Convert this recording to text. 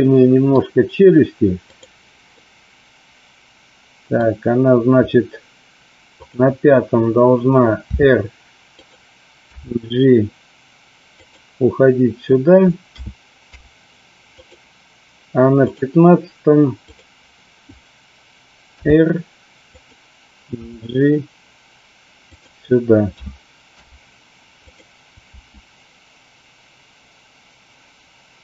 немножко челюсти. Так, она, значит, на 5-м должна R, G уходить сюда, а на 15-м R, G сюда.